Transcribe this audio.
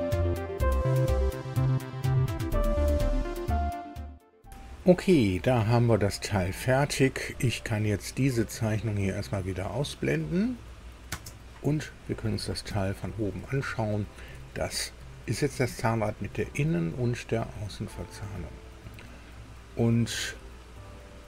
Okay, da haben wir das Teil fertig. Ich kann jetzt diese Zeichnung hier erstmal wieder ausblenden und wir können uns das Teil von oben anschauen. Das ist jetzt das Zahnrad mit der Innen- und der Außenverzahnung. Und